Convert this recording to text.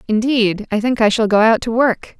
Indeed, I think I shall go out to work.